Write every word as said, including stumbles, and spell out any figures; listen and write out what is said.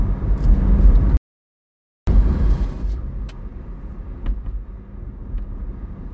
(no speech)